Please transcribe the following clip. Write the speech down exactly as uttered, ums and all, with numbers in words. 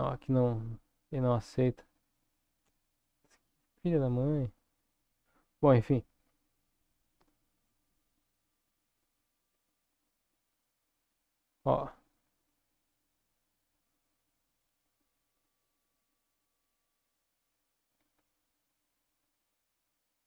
Não, aqui não. Ele não aceita. Filha da mãe. Bom, enfim. Ó.